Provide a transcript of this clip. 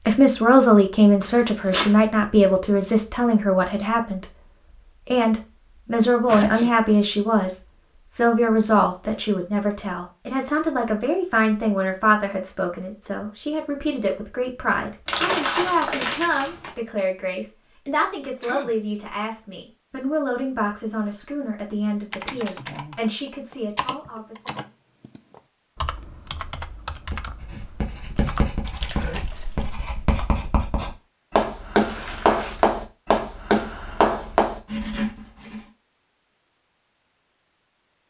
If Miss Rosalie came in search of her, she might not be able to resist telling her what had happened. And, miserable and unhappy as she was, Sylvia resolved that she would never tell. It had sounded like a very fine thing when her father had spoken it, so she had repeated it with great pride. "I'm so happy to come," declared Grace, "and I think it's lovely of you to ask me." Men were loading boxes on a schooner at the end of the pier, and she could see a tall officer.